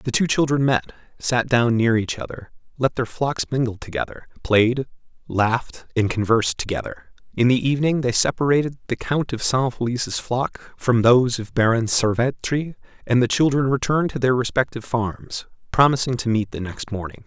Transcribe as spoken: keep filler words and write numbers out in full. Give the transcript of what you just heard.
The two children met, sat down near each other, let their flocks mingle together, played, laughed, and conversed together. In the evening they separated the Count of Saint Felice's flock from those of Baron Servetri, and the children returned to their respective farms, promising to meet the next morning.